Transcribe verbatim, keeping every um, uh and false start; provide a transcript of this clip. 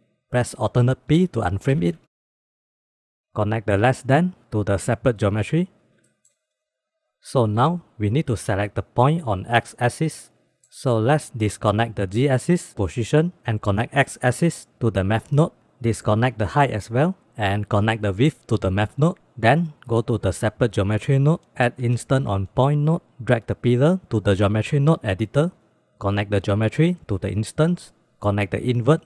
Press Alternate P to unframe it. Connect the less than to the separate geometry. So now we need to select the point on x-axis. So let's disconnect the z-axis position and connect x-axis to the math node. Disconnect the height as well and connect the width to the math node. Then go to the separate geometry node, add instance on point node, drag the pillar to the geometry node editor, connect the geometry to the instance, connect the invert